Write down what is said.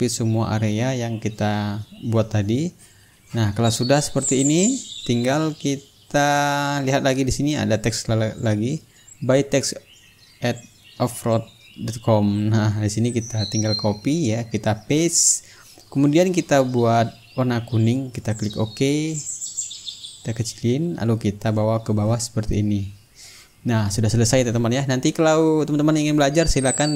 menutupi semua area yang kita buat tadi. Nah, kalau sudah seperti ini, tinggal kita lihat lagi di sini ada teks lagi, by text@offroad.com. Nah, di sini kita tinggal copy ya, kita paste. Kemudian kita buat warna kuning, kita klik OK. Kita kecilin, lalu kita bawa ke bawah seperti ini. Nah, sudah selesai teman-teman ya. Nanti kalau teman-teman ingin belajar, silakan